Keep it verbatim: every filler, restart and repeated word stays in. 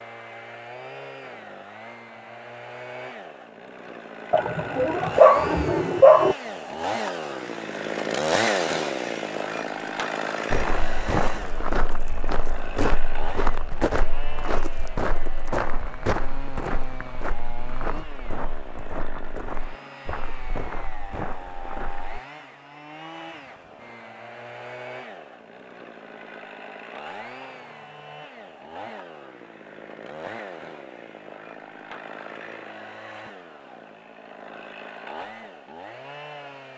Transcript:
(no speech)